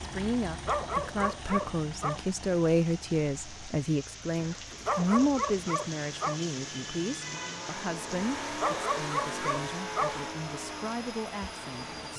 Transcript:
Springing up, he clasped her close and kissed away her tears as he exclaimed, "No more business marriage for me, if you please." "A husband?" exclaimed the stranger with an indescribable accent that